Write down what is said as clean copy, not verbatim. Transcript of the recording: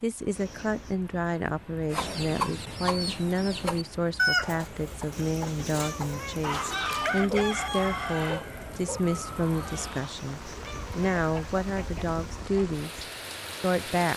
This is a cut and dried operation that requires none of the resourceful tactics of man and dog in the chase, and is, therefore, dismissed from the discussion. Now, what are the dog's duties? Short back.